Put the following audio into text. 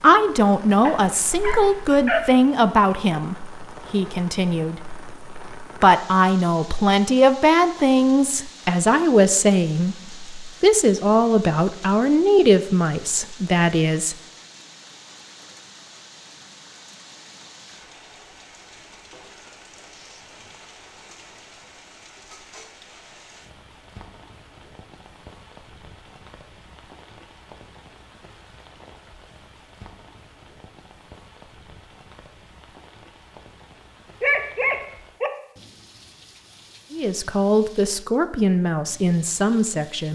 I don't know a single good thing about him, he continued. But I know plenty of bad things. As I was saying, this is all about our native mice, that is, he is called the scorpion mouse in some sections.